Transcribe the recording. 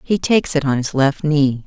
He takes it on his left knee.